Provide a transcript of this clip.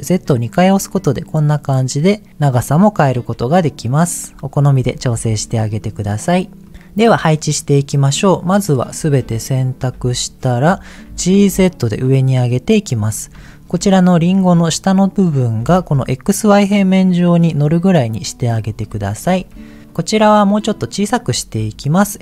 Z2 回押すことでこんな感じで長さも変えることができます。お好みで調整してあげてください。では配置していきましょう。まずはすべて選択したら GZ で上に上げていきます。こちらのリンゴの下の部分がこの XY 平面上に乗るぐらいにしてあげてください。こちらはもうちょっと小さくしていきます。